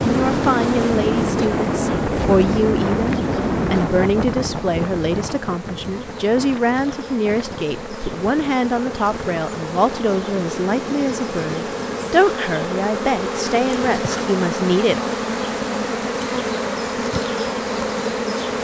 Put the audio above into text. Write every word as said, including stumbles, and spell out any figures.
You are fine young ladies, students, for you even." And burning to display her latest accomplishment, Josie ran to the nearest gate, put one hand on the top rail, and vaulted over as lightly as a bird. "Don't hurry, I beg. Stay and rest. You must need it."